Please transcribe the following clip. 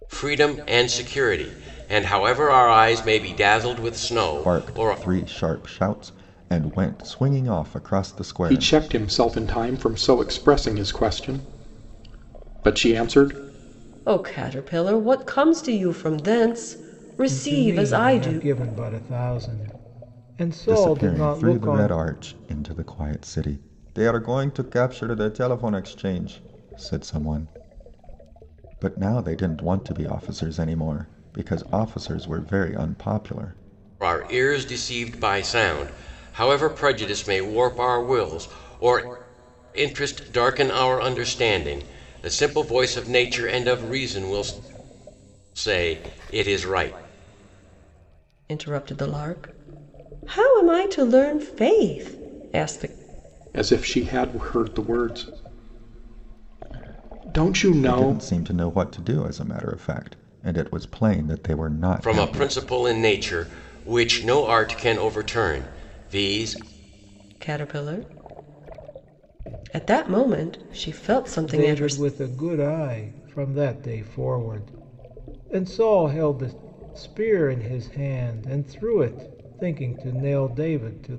freedom and security. And however our eyes may be dazzled with snow, barked 3 sharp shouts, and went swinging off across the square. He checked himself in time from so expressing his question. But she answered, "O caterpillar, what comes to you from thence? Receive as I do." Given but 1,000. And Saul did not through look the red arch into the quiet city. "They are going to capture the telephone exchange," said someone. But now they didn't want to be officers anymore, because officers were very unpopular. Our ears deceived by sound, however prejudice may warp our wills, or interest darken our understanding, the simple voice of nature and of reason will say, "It is right." Interrupted the lark. "How am I to learn faith?" asked the... As if she had heard the words. "Don't you know?" They didn't seem to know what to do, as a matter of fact, and it was plain that they were not from happy. A principle in nature which no art can overturn, viz. Caterpillar. At that moment she felt something at her... with a good eye from that day forward. And Saul held the spear in his hand and threw it, thinking to nail David to